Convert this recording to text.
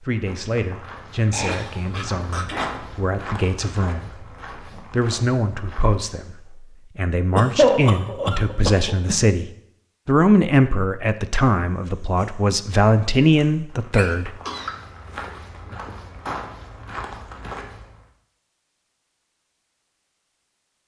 3 days later, Genseric and his army were at the gates of Rome. There was no one to oppose them, and they marched in and took possession of the city. The Roman emperor at the time of the plot was Valentinian III.